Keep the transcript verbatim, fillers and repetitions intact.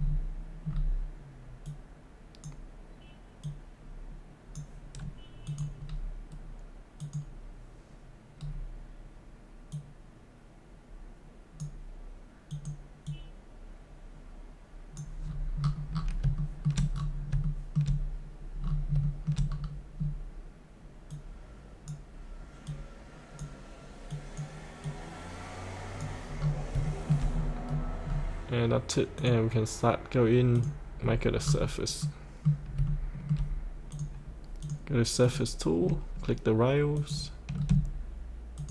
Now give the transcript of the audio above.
And that's it, and we can start go in, make it a surface. Go to surface tool, click the rails,